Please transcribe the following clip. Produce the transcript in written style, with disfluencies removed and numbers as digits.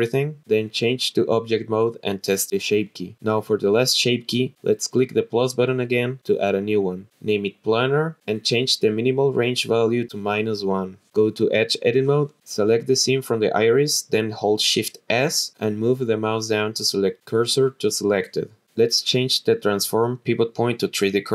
everything, then change to object mode and test the shape key. Now for the last shape key, let's click the plus button again to add a new one. Name it planar and change the minimal range value to -1. Go to Edge Edit Mode, select the seam from the iris, then hold Shift S and move the mouse down to select Cursor to Selected. Let's change the Transform Pivot Point to 3D